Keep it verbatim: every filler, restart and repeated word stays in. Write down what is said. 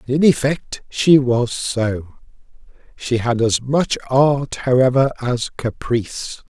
In effect, she was so. She had as much art, however, as caprice.